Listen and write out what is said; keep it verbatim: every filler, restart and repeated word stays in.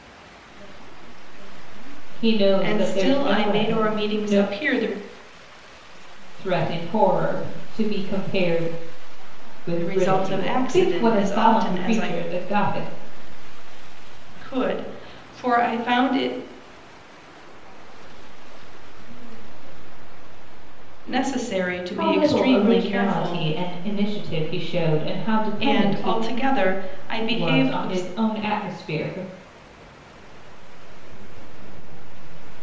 He knows and that still I made our meetings no up here the threat in horror to be compared with the result of accident as often as I that got it. could, for I found it necessary to be extremely careful. And initiative he showed, and how dependent and altogether I behaved on his own atmosphere.